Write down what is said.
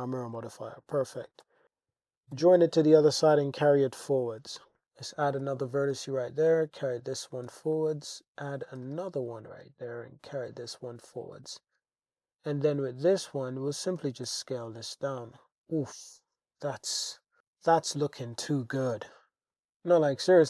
mirror modifier. Perfect. Join it to the other side and carry it forwards. Let's add another vertex right there, carry this one forwards, add another one right there and carry this one forwards. And then with this one, we'll simply just scale this down. Oof, that's looking too good. No, like seriously.